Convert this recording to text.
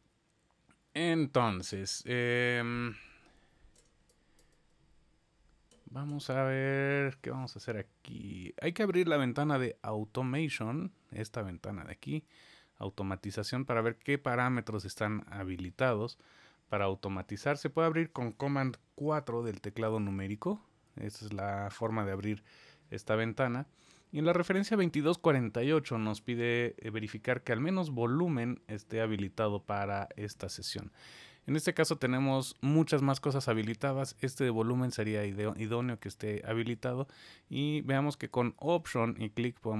Entonces, vamos a ver qué vamos a hacer aquí. Hay que abrir la ventana de Automation, esta ventana de aquí, automatización, para ver qué parámetros están habilitados para automatizar. Se puede abrir con Command 4 del teclado numérico. Esa es la forma de abrir esta ventana. Y en la referencia 2248 nos pide verificar que al menos volumen esté habilitado para esta sesión. En este caso tenemos muchas más cosas habilitadas. Este de volumen sería idóneo que esté habilitado. Y veamos que con Option y clic podemos